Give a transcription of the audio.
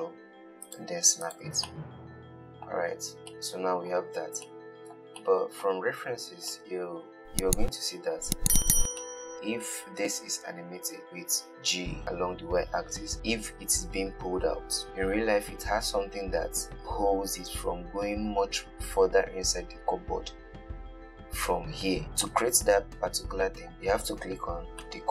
and then snap it. Alright, so now we have that. But from references, you're going to see that if this is animated with G along the y-axis, if it is being pulled out, in real life it has something that holds it from going much further inside the cupboard from here. To create that particular thing, you have to click on the